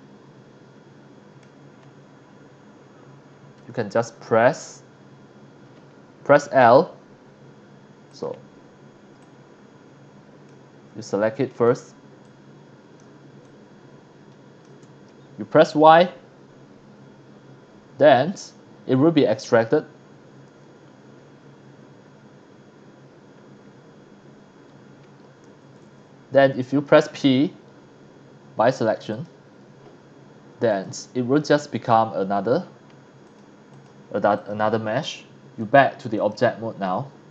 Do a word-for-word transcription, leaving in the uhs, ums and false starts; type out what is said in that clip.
you can just press press L. So you select it first. You press Y. Then it will be extracted. Then if you press P by selection, then it will just become another another mesh. You back to the object mode now.